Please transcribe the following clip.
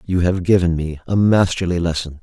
You have given me a masterly lesson.